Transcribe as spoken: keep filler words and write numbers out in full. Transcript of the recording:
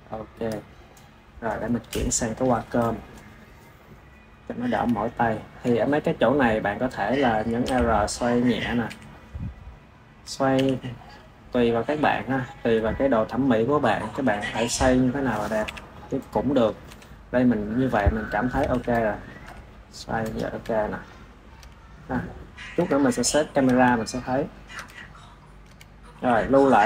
Ok, rồi để mình chuyển sang cái hoa cơm cho nó đỡ mỏi tay. Thì ở mấy cái chỗ này bạn có thể là nhấn R xoay nhẹ nè, xoay tùy vào các bạn ha, tùy vào cái độ thẩm mỹ của bạn, các bạn phải xoay như thế nào là đẹp thì cũng được. Đây mình như vậy mình cảm thấy ok rồi, xoay giờ ok nè. À, chút nữa mình sẽ set camera mình sẽ thấy. Rồi lưu lại